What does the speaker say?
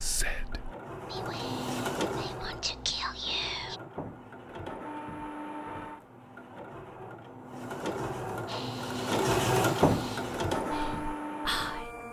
said. Beware, they want to kill you.